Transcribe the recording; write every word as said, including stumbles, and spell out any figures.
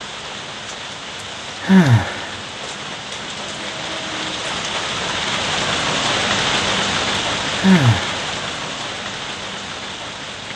(no speech)